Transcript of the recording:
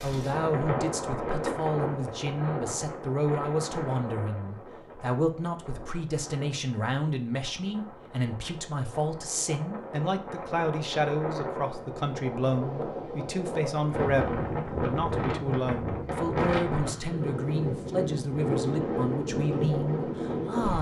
O thou who didst with pitfall and with gin beset the road I was to wander in, thou wilt not with predestination round enmesh me, and impute my fall to sin? And like the cloudy shadows across the country blown, we two face on forever, but not we two alone. Full herb whose tender green fledges the river's lip on which we lean. Ah!